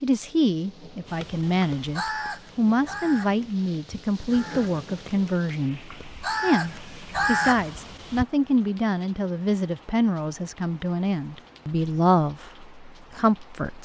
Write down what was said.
It is he, if I can manage it, who must invite me to complete the work of conversion. And, besides, nothing can be done until the visit of Penrose has come to an end. Be love, comfort,